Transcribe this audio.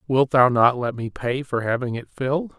Wilt thou not let me pay for having it filled?